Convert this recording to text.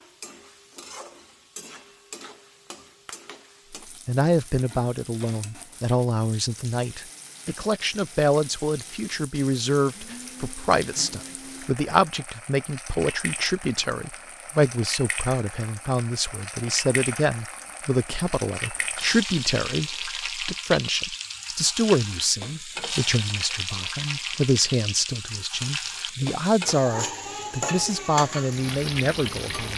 And I have been about it alone, at all hours of the night. The collection of ballads will in future be reserved for private study, with the object of making poetry tributary. Wegg was so proud of having found this word that he said it again, with a capital letter, tributary to friendship. The steward, you see, returned Mr. Boffin, with his hand still to his chin. The odds are that Mrs. Boffin and me may never go upon